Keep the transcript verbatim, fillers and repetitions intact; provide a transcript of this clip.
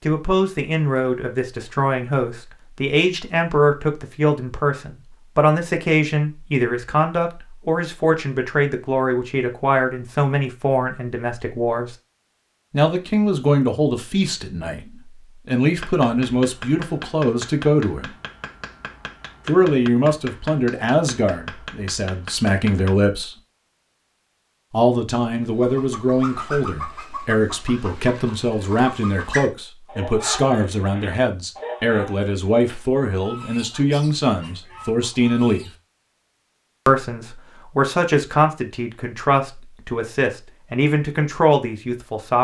To oppose the inroad of this destroying host, the aged emperor took the field in person, but on this occasion either his conduct or his fortune betrayed the glory which he had acquired in so many foreign and domestic wars. Now the king was going to hold a feast at night, and Leif put on his most beautiful clothes to go to it. "Surely you must have plundered Asgard," they said, smacking their lips. All the time the weather was growing colder. Eric's people kept themselves wrapped in their cloaks and put scarves around their heads. Eric led his wife Thorhild and his two young sons, Thorstein and Leif. Persons were such as Constantine could trust to assist and even to control these youthful sovereigns.